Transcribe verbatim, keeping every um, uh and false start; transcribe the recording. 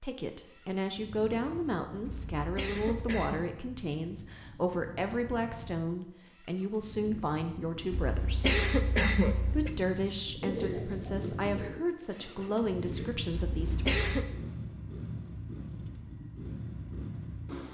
Take it, and as you go down the mountain scatter a little of the water it contains over every black stone, and you will soon find your two brothers." "Good dervish," answered the Princess, "I have heard such glowing descriptions of these three."